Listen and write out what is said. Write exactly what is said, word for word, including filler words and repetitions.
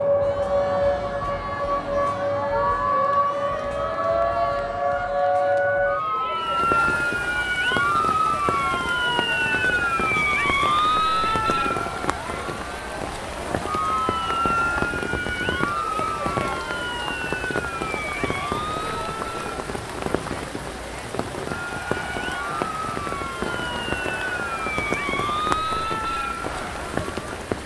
(no speech)